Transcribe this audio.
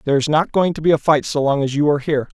There's not going to be a fight so long as you are here.